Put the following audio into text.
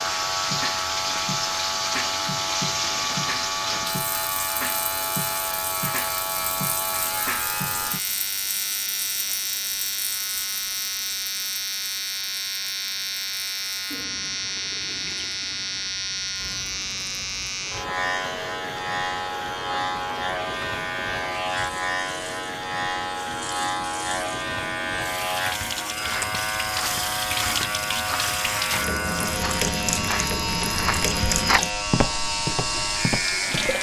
(no speech)